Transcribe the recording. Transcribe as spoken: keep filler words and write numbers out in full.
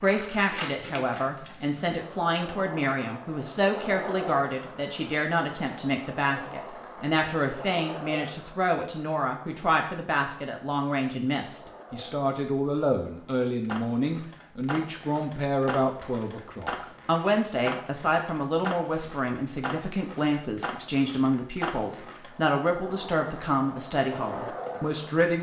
Grace captured it, however, and sent it flying toward Miriam, who was so carefully guarded that she dared not attempt to make the basket, and after a feint, managed to throw it to Nora, who tried for the basket at long range and missed. He started all alone, early in the morning, and reached Grand-Père about twelve o'clock. On Wednesday, aside from a little more whispering and significant glances exchanged among the pupils, not a ripple disturbed the calm of the study hall. Most dreading